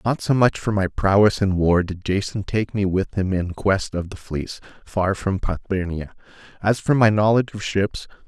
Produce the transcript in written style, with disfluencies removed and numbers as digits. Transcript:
Not so much for my prowess in war did Jason take me with him in quest of the fleece, far from Pathbernia. As for my knowledge of ships,